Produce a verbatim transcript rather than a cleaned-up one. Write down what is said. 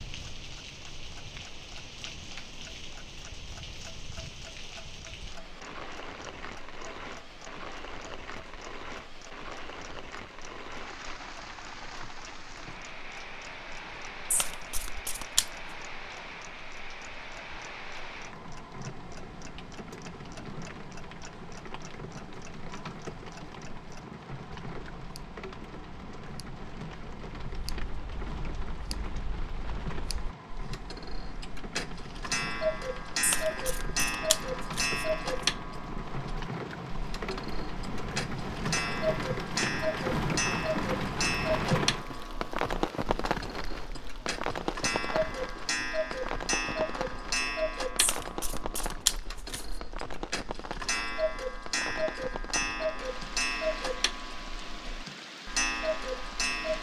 (no speech)